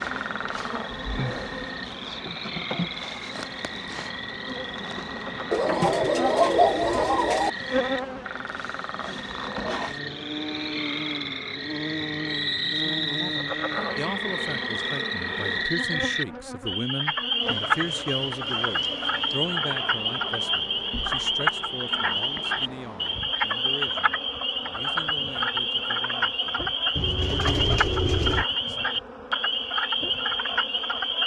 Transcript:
The awful effect was heightened by the piercing shrieks of the women and the fierce yells of the wolf. Throwing back her light vestment, she stretched forth her long, skinny arm in derision, using the language of the remote.